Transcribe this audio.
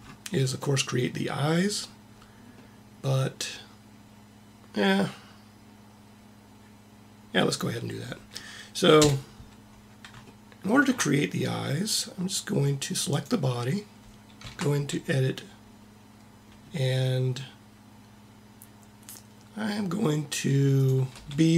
is, of course, create the eyes. But, yeah, let's go ahead and do that. So, in order to create the eyes, I'm just going to select the body, go into Edit, and I'm going to be